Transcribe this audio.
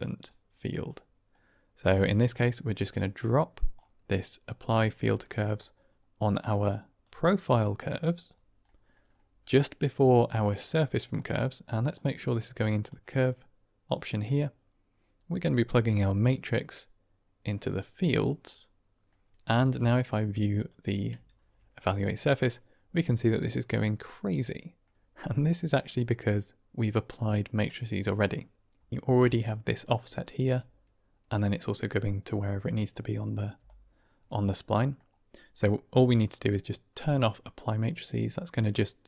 field. So in this case, we're just going to drop this apply field to curves on our profile curves just before our surface from curves. And let's make sure this is going into the curve option here. We're going to be plugging our matrix into the fields. And now if I view the evaluate surface, we can see that this is going crazy. And this is actually because we've applied matrices already. You already have this offset here, and then it's also going to wherever it needs to be on the spline. So all we need to do is just turn off apply matrices. That's going to just